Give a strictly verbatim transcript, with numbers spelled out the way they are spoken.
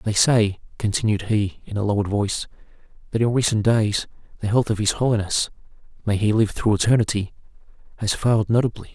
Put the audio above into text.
They say, continued he in a lowered voice, that in recent days the health of His Holiness, may he live through eternity, has failed notably.